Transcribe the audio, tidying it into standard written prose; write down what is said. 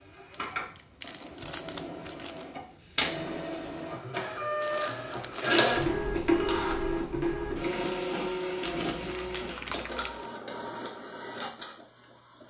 (no speech)